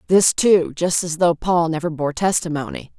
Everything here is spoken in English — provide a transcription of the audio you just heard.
This too, just as though Paul never bore testimony.